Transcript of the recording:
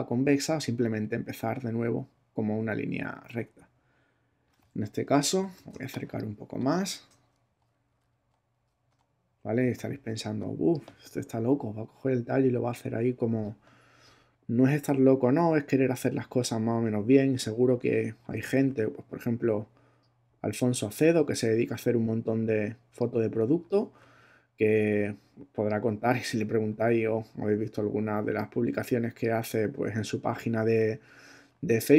convexa o simplemente empezar de nuevo como una línea recta. En este caso, voy a acercar un poco más. ¿Vale? Estaréis pensando, este está loco, va a coger el tallo y lo va a hacer ahí como... No es estar loco, no, es querer hacer las cosas más o menos bien. Seguro que hay gente, pues, por ejemplo, Alfonso Acedo, que se dedica a hacer un montón de fotos de producto, que podrá contar, y si le preguntáis o habéis visto algunas de las publicaciones que hace pues, en su página de Facebook,